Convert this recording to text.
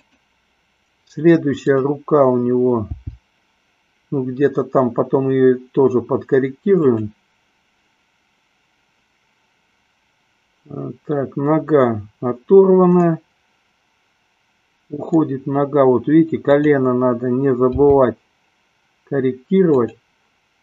Следующая рука у него, ну где-то там, потом ее тоже подкорректируем. Так, нога оторванная. Уходит нога, вот видите, колено надо не забывать корректировать.